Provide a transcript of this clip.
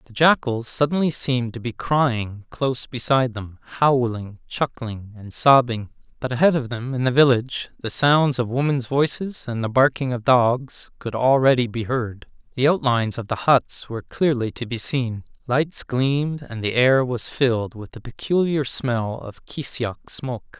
The jackals suddenly seemed to be crying close beside them, howling, chuckling, and sobbing. But ahead of them, in the village, the sounds of women's voices and the barking of dogs could already be heard. The outlines of the huts were clearly to be seen. Lights gleamed, and the air was filled with the peculiar smell of kisyak smoke.